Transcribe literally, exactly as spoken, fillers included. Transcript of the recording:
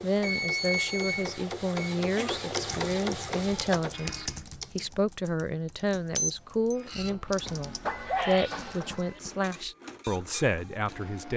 Then, as though she were his equal in years, experience and intelligence, he spoke to her in a tone that was cool and impersonal, yet which went slash. Harold said after his death.